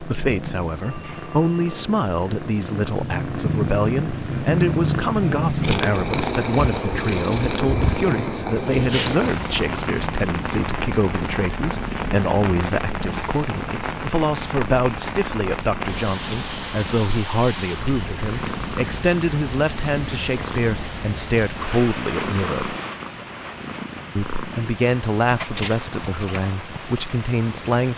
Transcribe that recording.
The Fates, however, only smiled at these little acts of rebellion, and it was common gossip in Erebus that one of the trio had told the Furies that they had observed Shakespeare's tendency to kick over the traces, and always acted accordingly. The philosopher bowed stiffly at Dr. Johnson, as though he hardly approved of him, extended his left hand to Shakespeare, and stared coldly at Nero, and began to laugh with the rest of the harangue, which contained slang